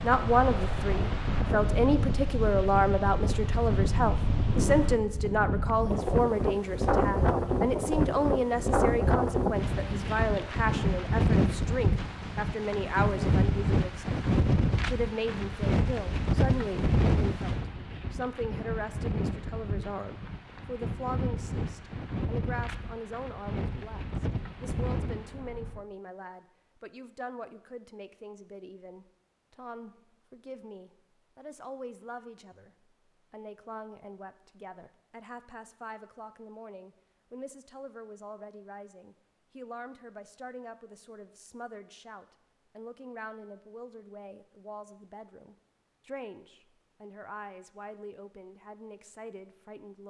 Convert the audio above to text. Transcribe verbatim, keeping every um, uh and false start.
Not one of the three felt any particular alarm about Mister Tulliver's health. The symptoms did not recall his former dangerous attack, and it seemed only a necessary consequence that his violent passion and effort of strength, after many hours of unusual excitement, should have made him feel ill. Suddenly, he felt something had arrested Mister Tulliver's arm, for the flogging ceased, and the grasp on his own arm was relaxed. This world's been too many for me, my lad, but you've done what you could to make things a bit even. Tom, forgive me. Let us always love each other. And they clung and wept together. At half past five o'clock in the morning, when Missus Tulliver was already rising, he alarmed her by starting up with a sort of smothered shout and looking round in a bewildered way at the walls of the bedroom. Strange, and her eyes, widely opened, had an excited, frightened look.